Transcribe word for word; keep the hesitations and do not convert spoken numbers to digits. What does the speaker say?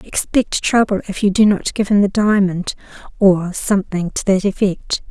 expect trouble if you do not give him the diamond, or something to that effect.